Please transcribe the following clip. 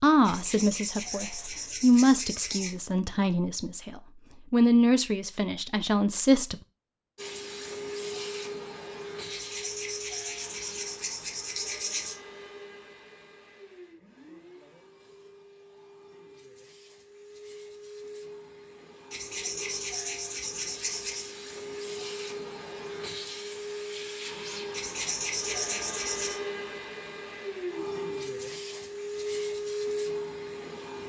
"Ah," said Mrs. Hepworth, "you must excuse this untidiness, Miss Hale. When the nursery is finished, I shall insist upon..."